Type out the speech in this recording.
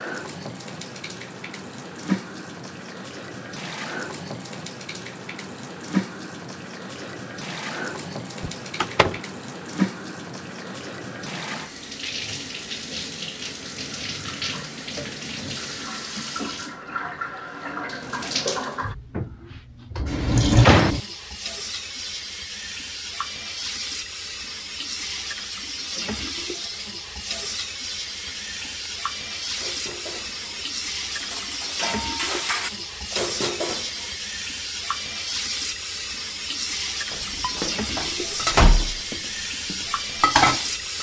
(no speech)